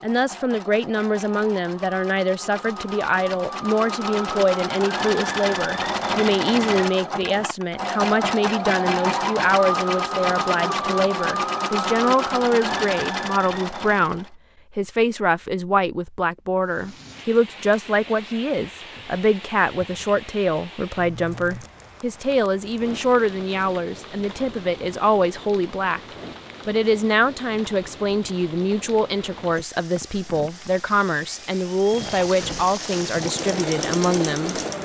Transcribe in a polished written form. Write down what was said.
and thus from the great numbers among them that are neither suffered to be idle, nor to be employed in any fruitless labor, you may easily make the estimate how much may be done in those few hours in which they are obliged to labor. His general color is gray, mottled with brown. His face ruff is white with black border. He looks just like what he is, a big cat with a short tail, replied Jumper. His tail is even shorter than Yowler's, and the tip of it is always wholly black. But it is now time to explain to you the mutual intercourse of this people, their commerce, and the rules by which all things are distributed among them.